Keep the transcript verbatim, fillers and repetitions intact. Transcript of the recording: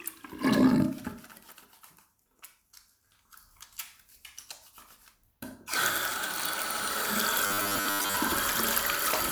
(no speech)